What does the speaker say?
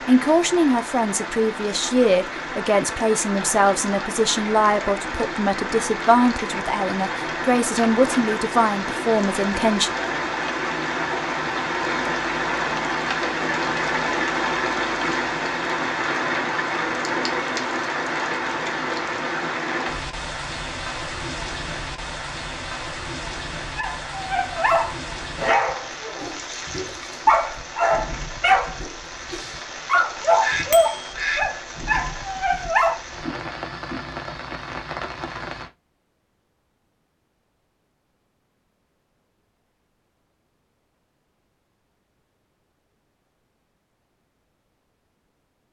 In cautioning her friends the previous year against placing themselves in a position liable to put them at a disadvantage with Eleanor, Grace had unwittingly divined the former's intention.